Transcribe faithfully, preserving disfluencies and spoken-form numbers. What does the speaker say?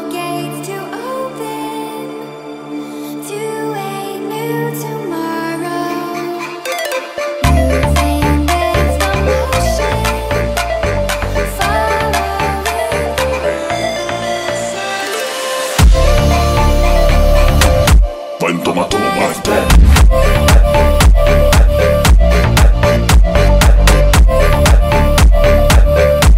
Toma, toma, toma.